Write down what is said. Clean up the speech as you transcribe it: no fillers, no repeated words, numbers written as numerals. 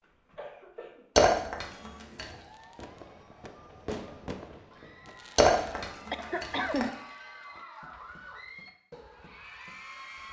(no speech)